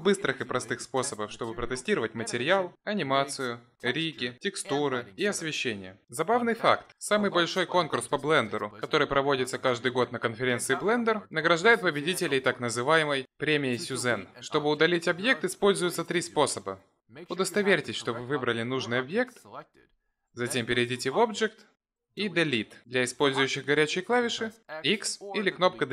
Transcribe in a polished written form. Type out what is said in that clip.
быстрых и простых способов, чтобы протестировать материал, анимацию, риги, текстуры и освещение. Забавный факт. Самый большой конкурс по блендеру, который проводится каждый год на конференции Blender, награждает победителей так называемой премией Сюзен. Чтобы удалить объект, используются 3 способа. Удостоверьтесь, что вы выбрали нужный объект, затем перейдите в Object и Delete. Для использующих горячие клавиши X или кнопка Delete.